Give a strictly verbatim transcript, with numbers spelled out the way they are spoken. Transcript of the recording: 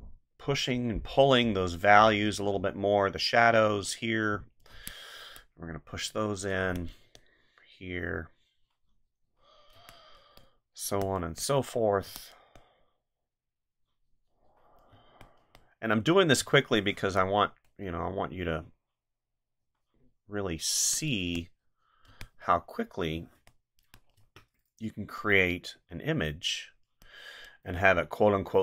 pushing and pulling those values a little bit more. The shadows here, we're going to push those in here, so on and so forth. And I'm doing this quickly because I want, you know, I want you to really see how quickly you can create an image and have it quote unquote